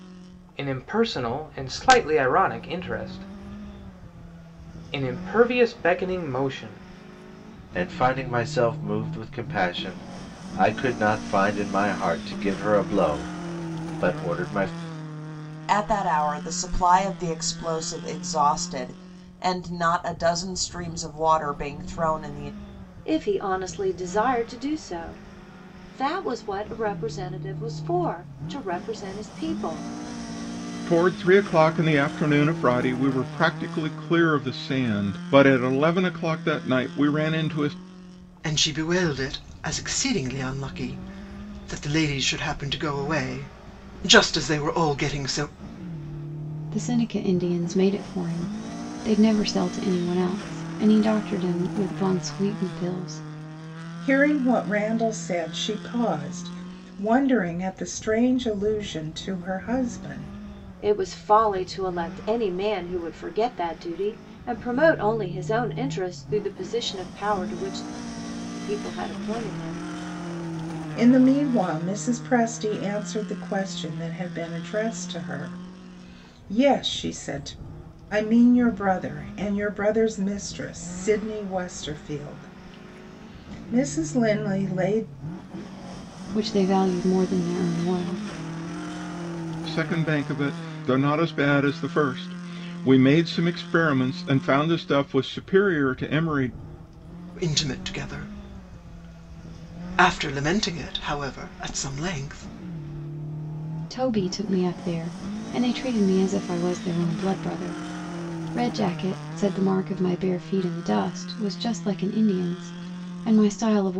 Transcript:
An impersonal and slightly ironic interest. An impervious beckoning motion. And finding myself moved with compassion, I could not find in my heart to give her a blow, but ordered my... At that hour the supply of the explosive exhausted, and not a dozen streams of water being thrown in the... If he honestly desired to do so. That was what a representative was for, to represent his people. Toward 3 o'clock in the afternoon of Friday, we were practically clear of the sand, but at 11 o'clock that night we ran into a... And she bewailed it as exceedingly unlucky that the ladies should happen to go away, just as they were all getting so... The Seneca Indians made it for him. They'd never sell to anyone else, and he doctored him with von Swieten pills. Hearing what Randall said, she paused, wondering at the strange allusion to her husband. It was folly to elect any man who would forget that duty and promote only his own interests through the position of power to which the people had appointed him. In the meanwhile, Mrs. Presty answered the question that had been addressed to her. Yes, she said, I mean your brother and your brother's mistress, Sidney Westerfield. Mrs. Linley laid... Which they valued more than their own oil. Second bank of it, though not as bad as the first. We made some experiments and found the stuff was superior to emery. Intimate together. After lamenting it, however, at some length. Toby took me up there, and they treated me as if I was their own blood brother. Red Jacket said the mark of my bare feet in the dust was just like an Indian's, and my style of